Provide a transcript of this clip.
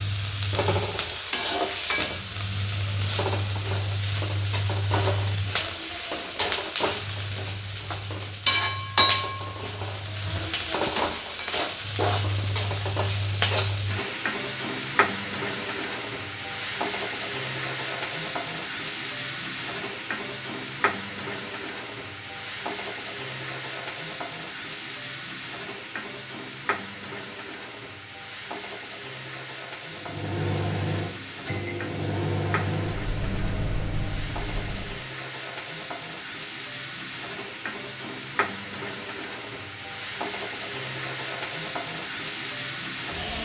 (no speech)